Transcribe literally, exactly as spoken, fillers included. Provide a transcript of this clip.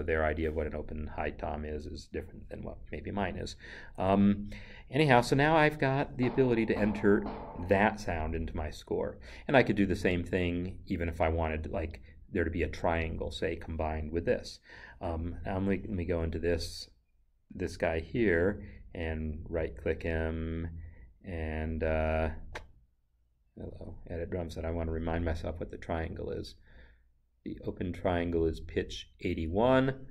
their idea of what an open hide tom is is different than what maybe mine is. Um, anyhow, so now I've got the ability to enter that sound into my score. And I could do the same thing even if I wanted like there to be a triangle, say, combined with this. Um, now let me, let me go into this, this guy here and right-click him and uh, hello, edit drum set. I want to remind myself what the triangle is. The open triangle is pitch eighty-one.